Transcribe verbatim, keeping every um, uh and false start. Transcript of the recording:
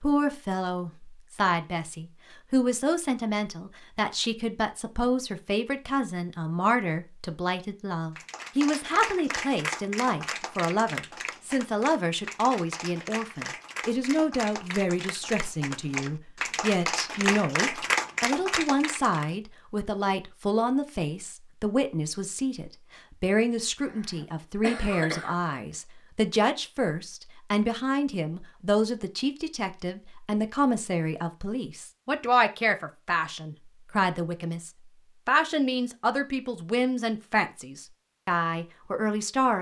"Poor fellow," sighed Bessie, who was so sentimental that she could but suppose her favourite cousin a martyr to blighted love. "He was happily placed in life for a lover, since a lover should always be an orphan." "It is no doubt very distressing to you, yet, you know—" A little to one side, with the light full on the face, the witness was seated, bearing the scrutiny of three pairs of eyes, the judge first, and behind him those of the chief detective and the commissary of police. "What do I care for fashion?" cried the Wykehamist. "Fashion means other people's whims and fancies." Sky, where early stars